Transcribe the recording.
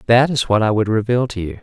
That is what I would reveal to you.